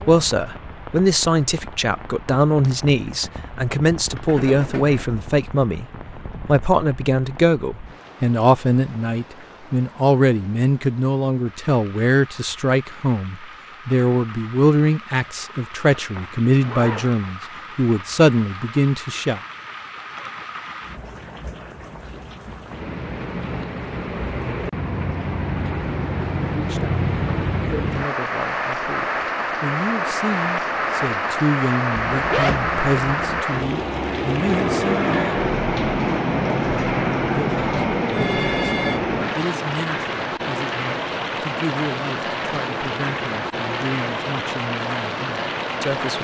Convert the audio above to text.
Well, sir, when this scientific chap got down on his knees and commenced to pull the earth away from the fake mummy, my partner began to gurgle. And often at night, when already men could no longer tell where to strike home, there were bewildering acts of treachery committed by Germans who would suddenly begin to shout. When you have seen, said two young reptile peasants to me, when you have seen it is natural, is it not, to give your life to try to prevent them from doing as much in your own life.